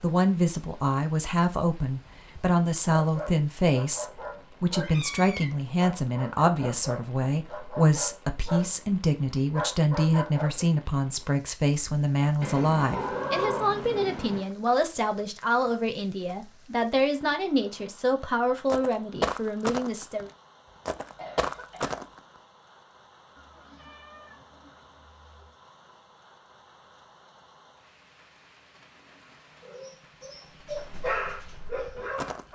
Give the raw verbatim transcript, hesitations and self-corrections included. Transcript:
The one visible eye was half open, but on the sallow, thin face, which had been strikingly handsome in an obvious sort of way, was a peace and dignity which Dundee had never seen upon Sprague's face when the man was alive. It has long been an opinion, well established all over India, that there is not in nature so powerful a remedy for removing the ster-